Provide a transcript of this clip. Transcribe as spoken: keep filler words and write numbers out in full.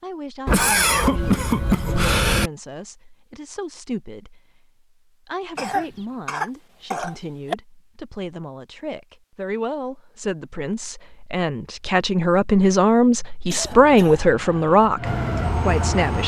I wish I could be a princess. It is so stupid. I have a great mind, she continued, to play them all a trick. Very well, said the prince, and, catching her up in his arms, he sprang with her from the rock, quite snappish